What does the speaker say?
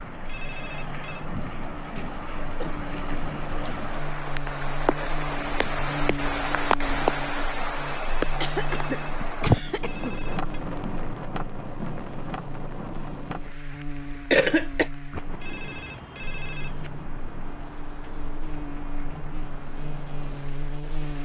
(no speech)